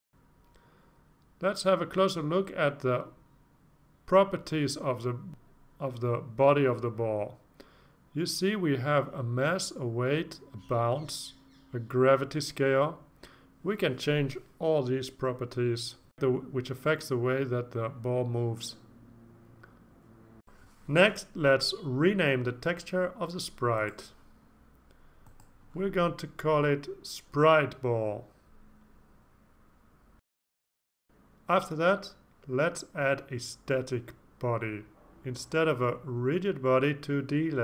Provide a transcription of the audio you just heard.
Let's have a closer look at the properties of the body of the ball. You see we have a mass, a weight, a bounce, a gravity scale. We can change all these properties which affects the way that the ball moves. Next, let's rename the texture of the sprite. We're going to call it Sprite Ball. After that, let's add a static body. Instead of a rigid body, 2D,